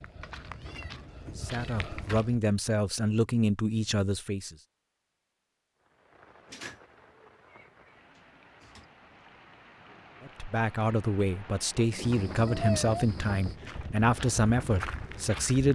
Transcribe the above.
sat up, rubbing themselves and looking into each other's faces. Stepped back out of the way, but Stacy recovered himself in time and after some effort, succeeded